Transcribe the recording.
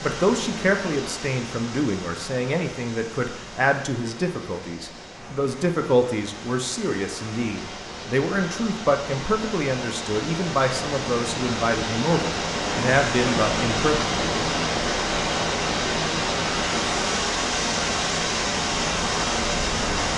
But though she carefully abstained from doing or saying anything that could add to his difficulties, those difficulties were serious indeed. They were in truth but imperfectly understood even by some of those who invited him over, and have been but imperfectly.